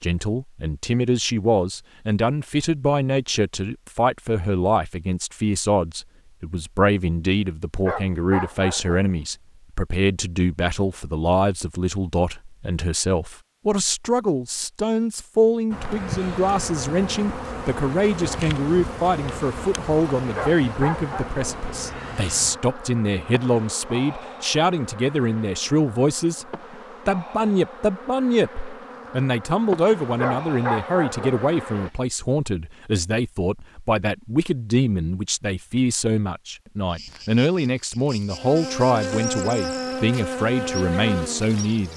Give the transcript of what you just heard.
Gentle and timid as she was, and unfitted by nature to fight for her life against fierce odds, it was brave indeed of the poor kangaroo to face her enemies, prepared to do battle for the lives of little Dot and herself. What a struggle! Stones falling, twigs and grasses wrenching, the courageous kangaroo fighting for a foothold on the very brink of the precipice. They stopped in their headlong speed, shouting together in their shrill voices, "The bunyip! The bunyip!" And they tumbled over one another in their hurry to get away from a place haunted, as they thought, by that wicked demon which they fear so much. At night, and early next morning the whole tribe went away, being afraid to remain so near